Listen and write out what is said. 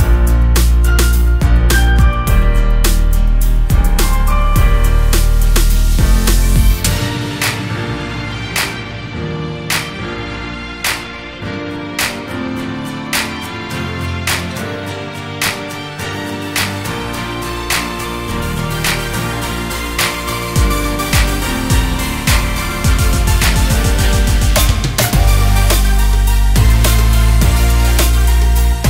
(no speech)